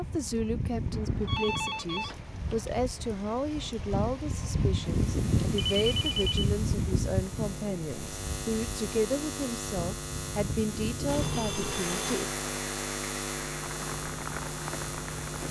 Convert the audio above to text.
of the Zulu captain's perplexities was as to how he should lull the suspicions and evade the vigilance of his own companions, who, together with himself, had been detailed by the king